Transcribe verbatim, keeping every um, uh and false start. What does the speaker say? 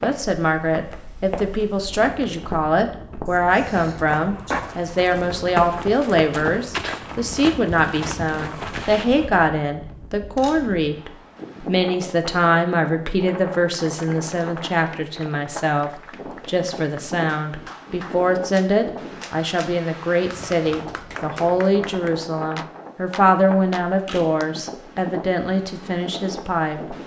"But," said Margaret, "if the people struck, as you call it, where I come from, as they are mostly all field labourers, the seed would not be sown, the hay got in, the corn reaped." Many's the time I've repeated the verses in the seventh chapter to myself, just for the sound. Before it's ended, I shall be in the great city, the holy Jerusalem. Her father went out of doors, evidently to finish his pipe.